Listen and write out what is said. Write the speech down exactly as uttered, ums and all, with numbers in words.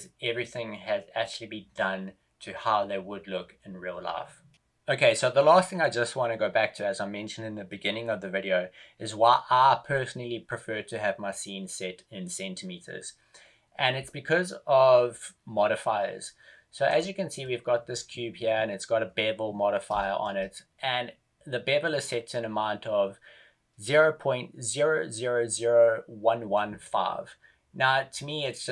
everything has actually been done to how they would look in real life. Okay, so the last thing I just want to go back to, as I mentioned in the beginning of the video, is why I personally prefer to have my scene set in centimeters. And it's because of modifiers. So as you can see, we've got this cube here and it's got a bevel modifier on it. And the bevel is set to an amount of zero point zero zero zero one one five. Now, to me, it's just